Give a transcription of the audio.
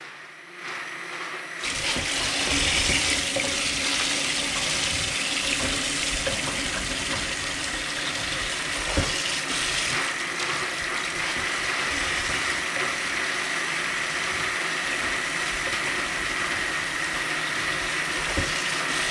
(no speech)